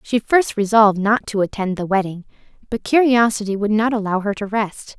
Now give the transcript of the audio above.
She first resolved not to attend the wedding, but curiosity would not allow her to rest.